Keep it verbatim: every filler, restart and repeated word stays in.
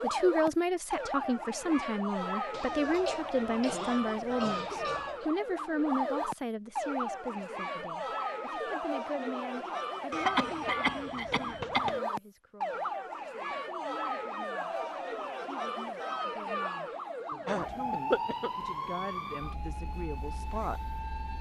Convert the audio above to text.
The two girls might have sat talking for some time longer, but they were interrupted by Miss Dunbar's old nurse, who never for a moment lost sight of the serious business of the day. If he had been a good man, I do not think it would leave him so much time under his cruelty. He was not a good man. He was not a good man. Tony, which had guided them to this agreeable spot.